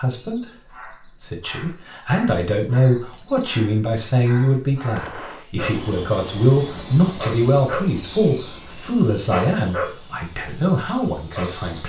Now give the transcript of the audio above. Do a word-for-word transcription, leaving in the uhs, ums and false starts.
"Husband?" said she, "and I don't know what you mean by saying you would be glad, if it were God's will, not to be well pleased, for, fool as I am, I don't know how one can find